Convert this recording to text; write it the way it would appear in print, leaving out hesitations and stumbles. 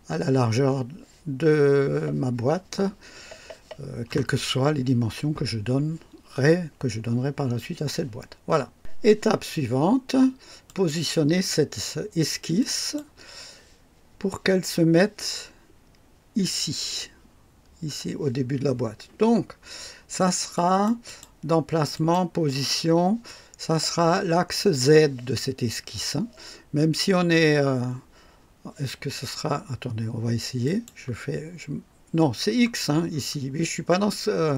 à la largeur de ma boîte, quelles que soient les dimensions que je donnerai par la suite à cette boîte. Voilà. Étape suivante, positionner cette esquisse pour qu'elle se mette ici au début de la boîte. Donc, ça sera d'emplacement, position, ça sera l'axe Z de cette esquisse. Même si on est... est-ce que ce sera... Attendez, on va essayer. Non, c'est X, ici. Mais je ne suis pas dans ce...